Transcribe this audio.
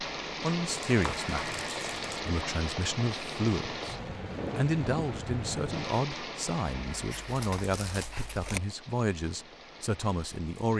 on mysterious matters, on the transmission of fluids, and indulged in certain odd signs which one or the other had picked up in his voyages, Sir Thomas in the Orient,